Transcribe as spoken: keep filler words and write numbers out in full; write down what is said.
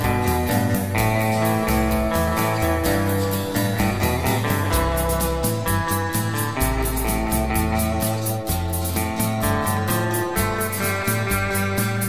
(no speech)